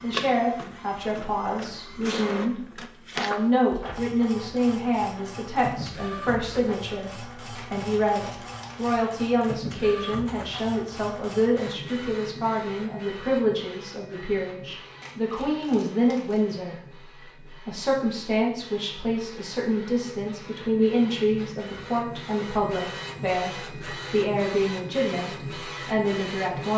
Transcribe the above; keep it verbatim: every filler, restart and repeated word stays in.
The sheriff, after a pause, resumed, "A note written in the same hand is the text and first signature," and he read, "Royalty on this occasion has shown itself a good and scrupulous guardian of the privileges of the peerage." The Queen was then at Windsor, a circumstance which placed a certain distance between the intrigues of the court and the public there, the heir being legitimate, and an indirect one.